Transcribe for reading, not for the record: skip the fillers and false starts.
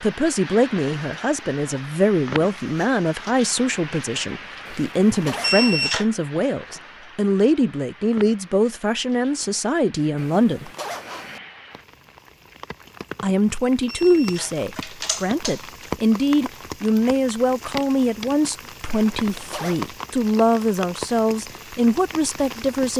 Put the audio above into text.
For Percy Blakeney, her husband is a very wealthy man of high social position, the intimate friend of the Prince of Wales, and Lady Blakeney leads both fashion and society in London. I am 22, you say. Granted. Indeed, you may as well call me at once 23. To love as ourselves, in what respect differs